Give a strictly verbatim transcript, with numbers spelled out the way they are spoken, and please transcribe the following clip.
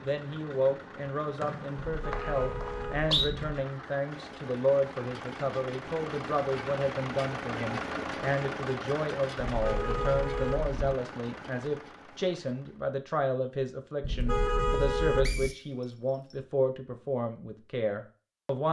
Then he awoke and rose up in perfect health, and returning thanks to the Lord for his recovery, told the brothers what had been done for him, and to the joy of them all returned the more zealously, as if chastened by the trial of his affliction, for the service which he was wont before to perform with care.